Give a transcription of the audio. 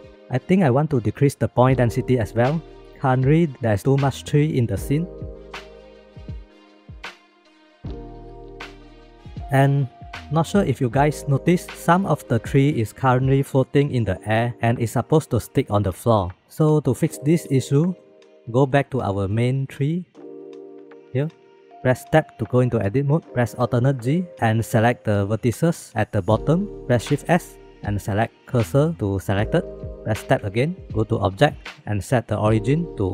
I think I want to decrease the point density as well. Currently, there's too much tree in the scene. And not sure if you guys notice, some of the tree is currently floating in the air and is supposed to stick on the floor. So to fix this issue, go back to our main tree. Here, press tab to go into edit mode, press alternate G and select the vertices at the bottom, press shift S and select cursor to selected, press tab again, go to object and set the origin to